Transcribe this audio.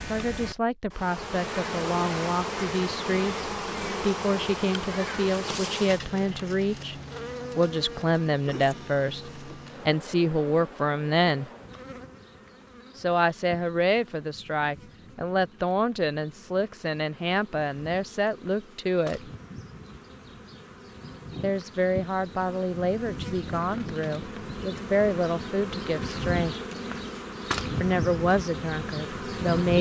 Margaret disliked the prospect of the long walk through these streets before she came to the fields which she had planned to reach. "We'll just clem them to death first, and see who'll work for 'em then. So I say hooray for the strike, and let Thornton and Slickson and Hampa and their set look to it." "There's very hard bodily labor to be gone through, with very little food to give strength. There never was a drunkard, though maybe